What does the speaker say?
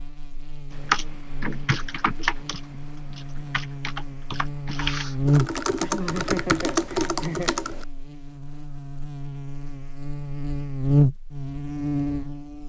(no speech)